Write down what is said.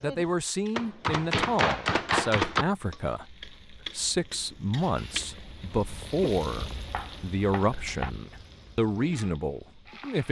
that they were seen in Natal, South Africa, 6 months before the eruption. The reasonable, if